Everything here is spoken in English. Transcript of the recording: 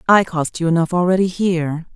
I cost you enough already here.